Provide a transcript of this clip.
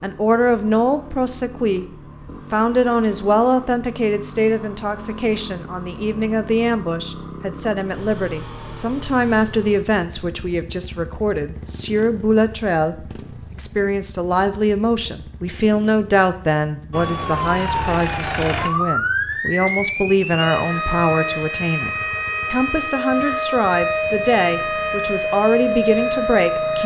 an order of nolle prosequi, founded on his well-authenticated state of intoxication on the evening of the ambush, had set him at liberty. Some time after the events which we have just recorded, Sieur Boulatruelle experienced a lively emotion. We feel no doubt, then, what is the highest prize the soul can win. We almost believe in our own power to attain it. Compassed 100 strides, the day, which was already beginning to break,